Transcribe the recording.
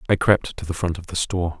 I crept to the front of the store.